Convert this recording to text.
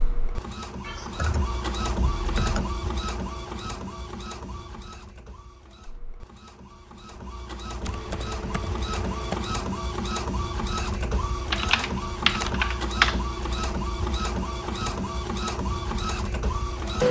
(no speech)